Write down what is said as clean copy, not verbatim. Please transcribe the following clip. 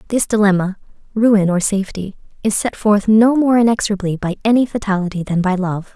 This dilemma, ruin or safety, is set forth no more inexorably by any fatality than by love.